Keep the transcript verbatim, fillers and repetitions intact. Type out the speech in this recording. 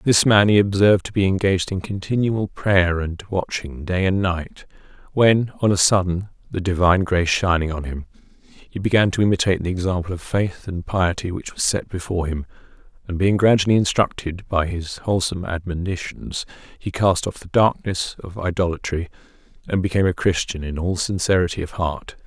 This man he observed to be engaged in continual prayer and watching day and night, when, on a sudden, the divine grace shining on him, he began to imitate the example of faith and piety which was set before him, and being gradually instructed by his wholesome admonitions, he cast off the darkness of idolatry, and became a Christian in all sincerity of heart